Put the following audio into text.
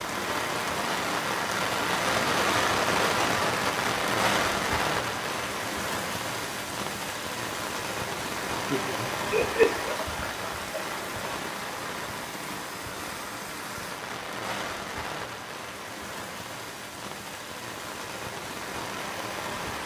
(no speech)